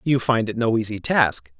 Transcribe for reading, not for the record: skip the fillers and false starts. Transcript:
You find it no easy task.